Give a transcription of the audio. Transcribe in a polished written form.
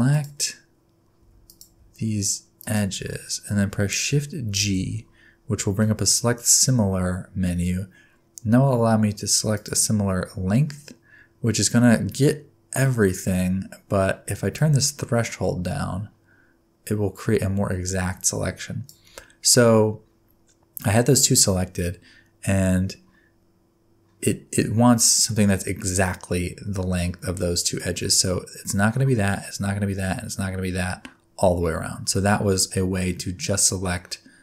select these edges and then press Shift G, which will bring up a select similar menu. And that will allow me to select a similar length, which is going to get everything, but if I turn this threshold down, it will create a more exact selection. So I had those two selected, and it wants something that's exactly the length of those two edges. So it's not going to be that, it's not going to be that, and it's not going to be that all the way around. So that was a way to just select